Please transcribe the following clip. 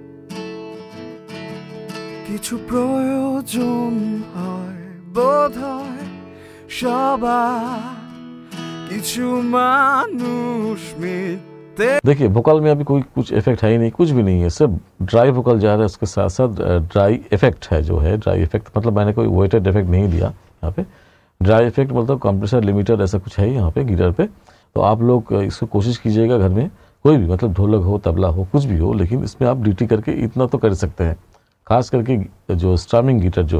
কিছু প্রয়োজন হয় বোধহয় সবার, কিছু মানুষ मिलते। देखिए वोकल में अभी कोई कुछ इफेक्ट है ही नहीं, कुछ भी नहीं है, सिर्फ ड्राई वोकल जा रहा है, उसके साथ साथ ड्राई इफेक्ट है जो है। ड्राई इफेक्ट मतलब मैंने कोई वेटेड इफेक्ट नहीं दिया यहाँ पे। ड्राई इफेक्ट मतलब कंप्रेसर लिमिटेड ऐसा कुछ है यहाँ पे गिटार पे। तो आप लोग इसको कोशिश कीजिएगा घर में, कोई भी मतलब ढोलक हो, तबला हो, कुछ भी हो, लेकिन इसमें आप डीटी करके इतना तो कर सकते हैं। खास करके जो स्ट्रमिंग गिटार जो